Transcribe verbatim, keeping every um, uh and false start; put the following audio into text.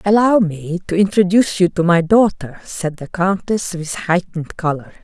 "Allow me to introduce you to my daughter," said the Countess with heightened color.